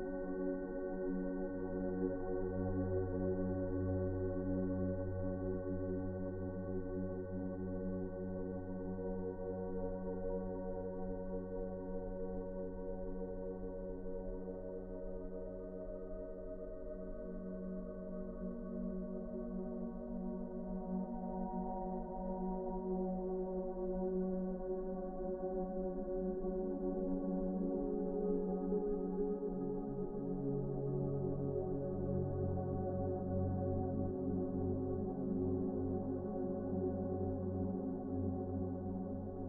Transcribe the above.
(no speech)